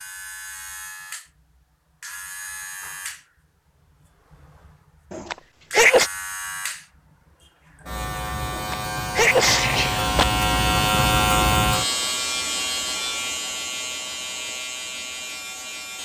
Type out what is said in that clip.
(no speech)